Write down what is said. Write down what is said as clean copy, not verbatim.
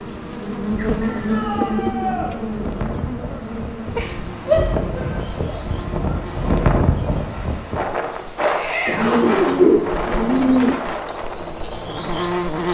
(no speech)